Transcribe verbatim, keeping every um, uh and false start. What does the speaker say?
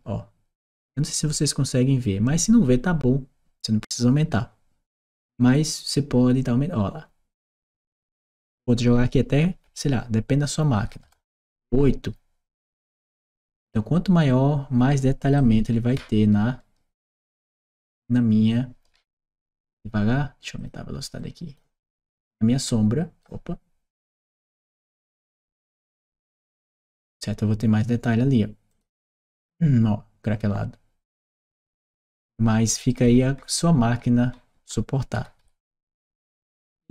Ó, eu não sei se vocês conseguem ver, mas se não ver, tá bom. Você não precisa aumentar. Mas você pode estar aumentando. Ó lá. Pode jogar aqui até, sei lá, depende da sua máquina. oito. Então, quanto maior, mais detalhamento ele vai ter na, na minha... Devagar, deixa eu aumentar a velocidade aqui. A minha sombra. Opa. Certo, eu vou ter mais detalhe ali, ó. Hum, ó, craquelado. Mas fica aí a sua máquina suportar.